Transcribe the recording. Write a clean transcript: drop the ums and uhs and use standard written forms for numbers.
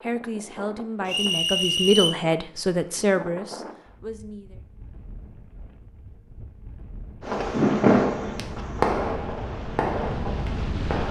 Heracles held him by the neck of his middle head so that Cerberus was neither.